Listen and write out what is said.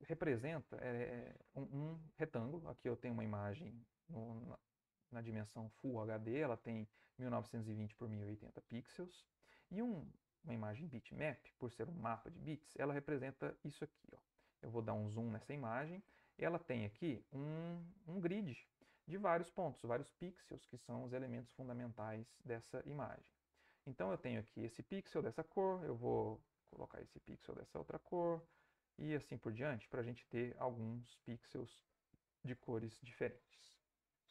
representa um retângulo. Aqui eu tenho uma imagem na dimensão Full HD, ela tem 1920 por 1080 pixels. E uma imagem bitmap, por ser um mapa de bits, ela representa isso aqui, ó. Eu vou dar um zoom nessa imagem. Ela tem aqui um grid de vários pontos, vários pixels, que são os elementos fundamentais dessa imagem. Então eu tenho aqui esse pixel dessa cor, eu vou colocar esse pixel dessa outra cor, e assim por diante, para a gente ter alguns pixels de cores diferentes.